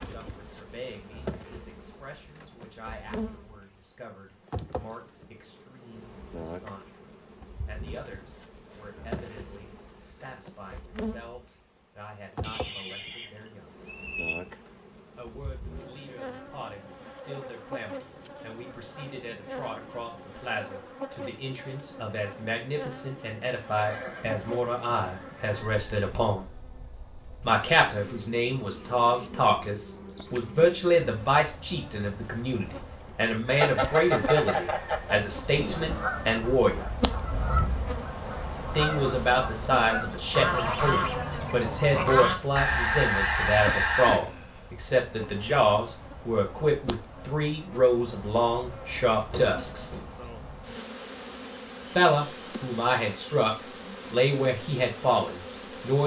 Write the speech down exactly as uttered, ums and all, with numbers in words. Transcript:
Doctor surveying me with expressions which I afterward discovered marked extreme Tak. astonishment, and the others were evidently satisfying themselves that I had not molested their young. Tak. A worthy leader of the party stilled their clamors, and we proceeded at a trot across the plaza to the entrance of as magnificent an edifice as mortal eye has rested upon. My captor, whose name was Tars Tarkas, was virtually the vice chieftain of the community, and a man of great ability as a statesman and warrior. The thing was about the size of a Shetland pony, but its head bore a slight resemblance to that of a frog, except that the jaws were equipped with three rows of long, sharp tusks. The fellow whom I had struck lay where he had fallen, nor